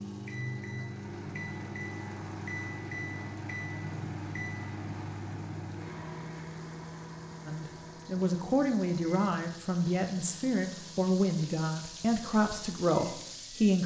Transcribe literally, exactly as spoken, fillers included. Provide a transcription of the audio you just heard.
It was accordingly derived from the atmospheric or wind god, and crops to grow. He